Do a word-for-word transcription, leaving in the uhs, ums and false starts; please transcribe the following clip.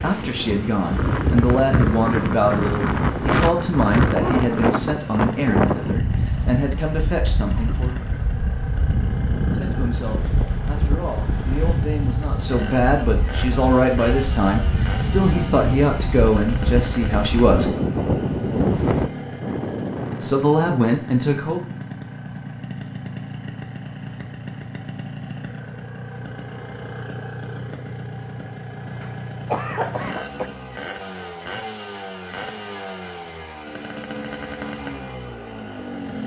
After she had gone, and the lad had wandered about a little, he called to mind that he had been sent on an errand thither, and had come to fetch something for her. He said to himself, after all, the old dame was not so bad but she's all right by this time. Still he thought he ought to go and just see how she was. So the lad went and took hold